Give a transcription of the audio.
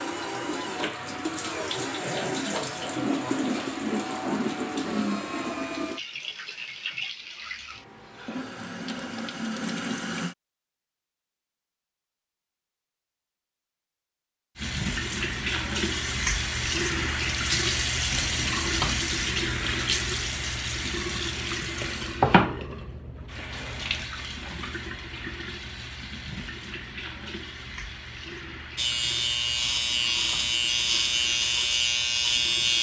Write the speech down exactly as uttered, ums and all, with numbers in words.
(no speech)